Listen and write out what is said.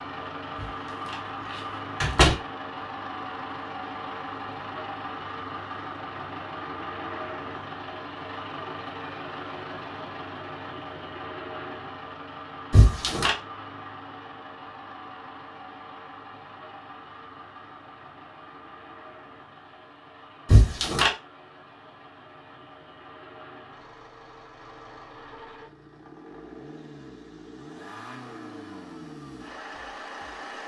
(no speech)